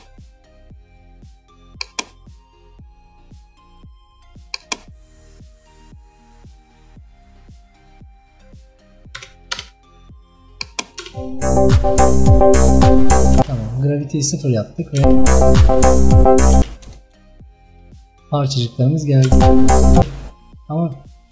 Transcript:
Tamam, graviteyi 0 yaptık ve parçacıklarımız geldi. Ama